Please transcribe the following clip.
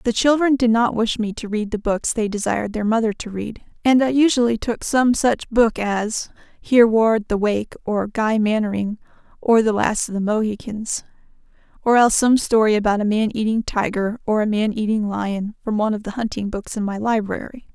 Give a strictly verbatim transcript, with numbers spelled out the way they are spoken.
The children did not wish me to read the books they desired their mother to read, and I usually took some such book as Hereward the Wake, or Guy Mannering, or The Last of the Mohicans, or else some story about a man-eating tiger or a man-eating lion from one of the hunting books in my library.